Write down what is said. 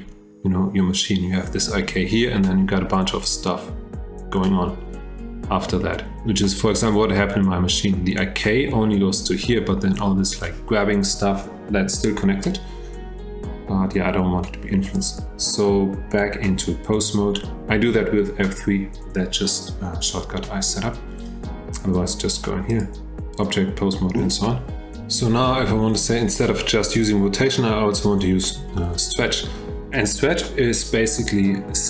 your machine. You have this IK here, and then you got a bunch of stuff going on after that, which is, for example, what happened in my machine. The IK only goes to here, but then all this like grabbing stuff, that's still connected. But yeah, I don't want it to be influenced. So back into post mode. I do that with F3. That's just a shortcut I set up. Otherwise, just go in here, object, post mode, and so on. So now if I want to say, instead of just using rotation, I also want to use stretch. And stretch is basically